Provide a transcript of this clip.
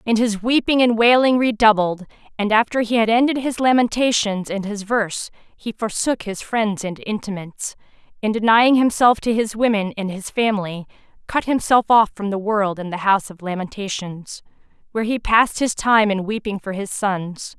And his weeping and wailing redoubled, and after he had ended his lamentations and his verse, he forsook his friends and intimates, and denying himself to his women and his family, cut himself off from the world in the house of lamentations, where he passed his time in weeping for his sons.